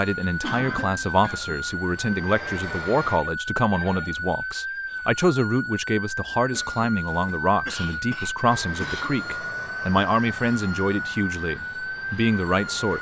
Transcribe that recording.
invited an entire class of officers who were attending lectures at the War College to come on one of these walks. I chose a route which gave us the hardest climbing along the rocks and the deepest crossings of the creek, and my army friends enjoyed it hugely. Being the right sort,